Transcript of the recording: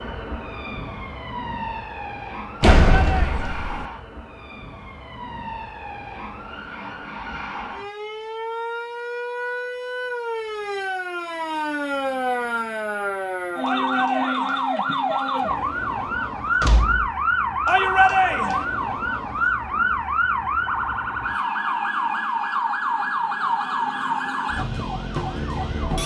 (no speech)